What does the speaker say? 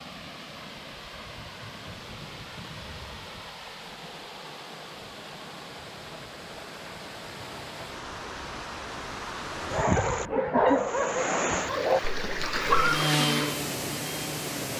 (no speech)